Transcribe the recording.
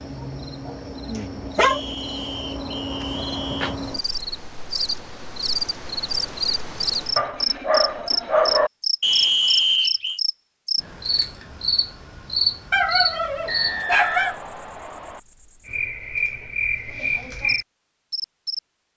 (no speech)